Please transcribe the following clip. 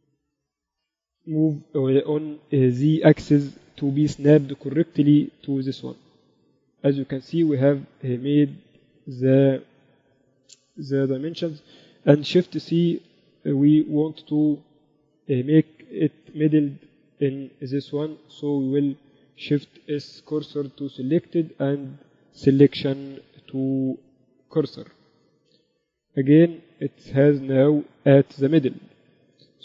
move on the axis to be snapped correctly to this one. As you can see, we have made the dimensions, and Shift C, we want to make it middled in this one, so we will Shift S cursor to selected and selection to cursor. Again, it has now at the middle.